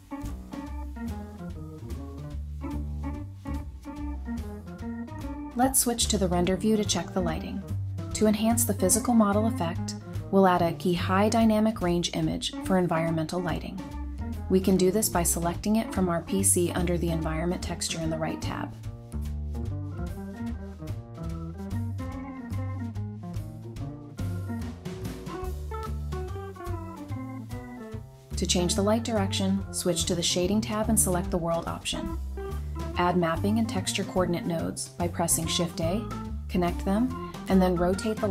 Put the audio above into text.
Let's switch to the render view to check the lighting. To enhance the physical model effect, we'll add a Gihai dynamic range image for environmental lighting. We can do this by selecting it from our PC under the environment texture in the right tab. To change the light direction, switch to the Shading tab and select the World option. Add mapping and texture coordinate nodes by pressing Shift-A, connect them, and then rotate the